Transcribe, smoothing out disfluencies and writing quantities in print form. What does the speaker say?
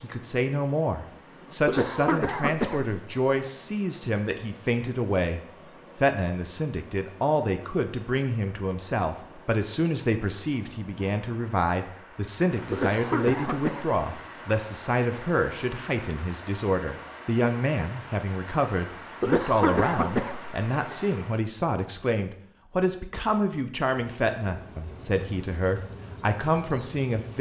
He could say no more. Such a sudden transport of joy seized him that he fainted away. Fetnah and the syndic did all they could to bring him to himself, but as soon as they perceived he began to revive, the syndic desired the lady to withdraw, lest the sight of her should heighten his disorder. The young man, having recovered, looked all around, and not seeing what he sought, exclaimed, "What has become of you, charming Fetnah?" Said he to her, "I come from seeing a